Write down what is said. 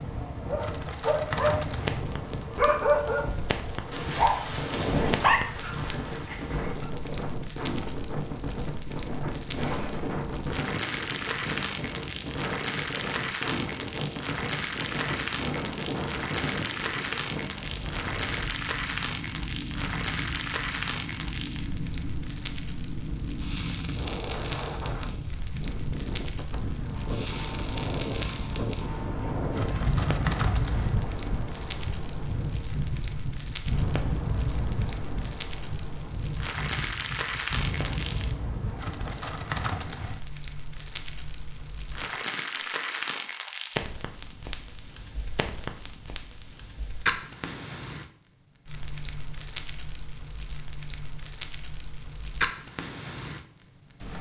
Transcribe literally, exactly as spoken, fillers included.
(no speech)